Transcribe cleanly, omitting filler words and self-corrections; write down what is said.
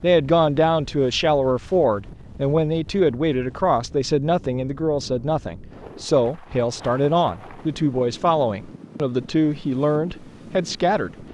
They had gone down to a shallower ford, and when they two had waded across, they said nothing and the girl said nothing. So Hale started on, the two boys following. One of the two, he learned, had scattered.